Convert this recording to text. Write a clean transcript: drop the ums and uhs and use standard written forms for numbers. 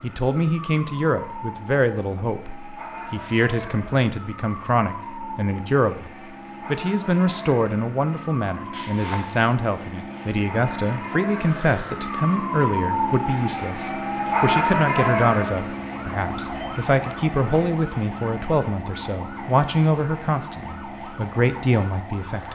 He told me he came to Europe with very little hope. He feared his complaint had become chronic and incurable, but he has been restored in a wonderful manner and is in sound health again. Lady Augusta freely confessed that to come earlier would be useless, for she could not get her daughters up. Perhaps, if I could keep her wholly with me for a 12-month or so, watching over her constantly, a great deal might be effected.